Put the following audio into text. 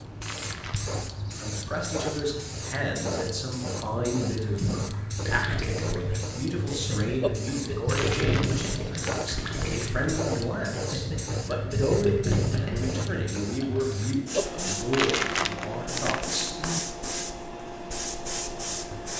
Press each other's hands. It's some fine bit of tactic or beautiful strain of music or exchange, perhaps a friendly glance. But going and returning, we were mute, absorbed in our thoughts.